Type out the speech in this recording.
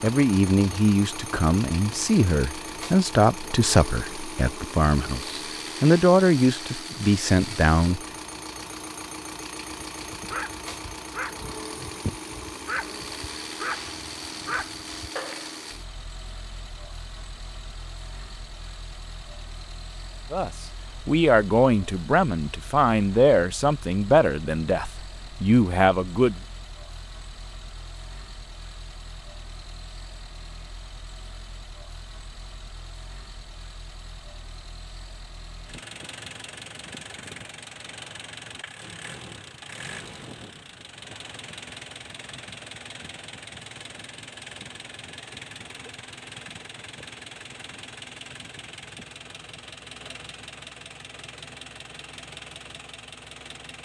Every evening he used to come and see her and stop to supper at the farmhouse, and the daughter used to be sent down Thus, we are going to Bremen to find there something better than death. You have a good...